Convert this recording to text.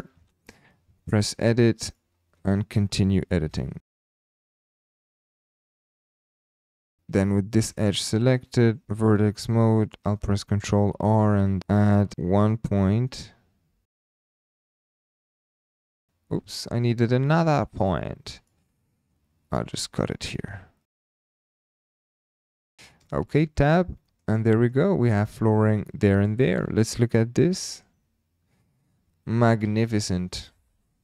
press edit and continue editing. Then with this edge selected, vertex mode, I'll press Ctrl R and add 1 point. Oops, I needed another point. I'll just cut it here. Okay, tab, and there we go. We have flooring there and there. Let's look at this. Magnificent.